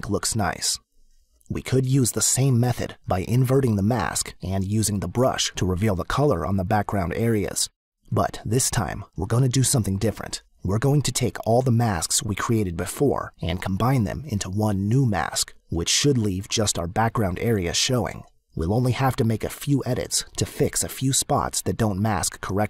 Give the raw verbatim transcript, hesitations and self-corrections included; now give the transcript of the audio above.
looks nice. We could use the same method by inverting the mask and using the brush to reveal the color on the background areas. But this time, we're going to do something different. We're going to take all the masks we created before and combine them into one new mask, which should leave just our background area showing. We'll only have to make a few edits to fix a few spots that don't mask correctly.